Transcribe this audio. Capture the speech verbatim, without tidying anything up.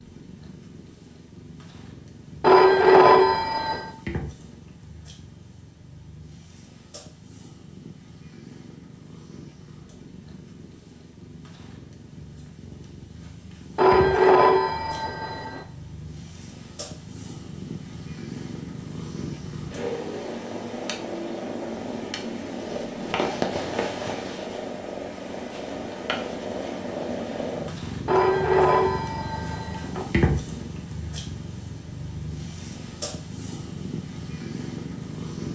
(no speech)